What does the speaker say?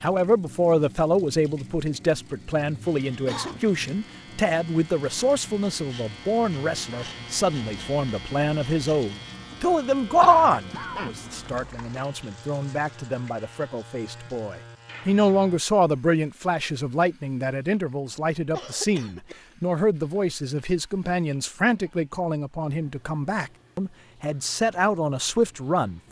However, before the fellow was able to put his desperate plan fully into execution, Tad, with the resourcefulness of a born wrestler, suddenly formed a plan of his own. "Two of them gone!" was the startling announcement thrown back to them by the freckle-faced boy. He no longer saw the brilliant flashes of lightning that at intervals lighted up the scene, nor heard the voices of his companions frantically calling upon him to come back. Had set out on a swift run,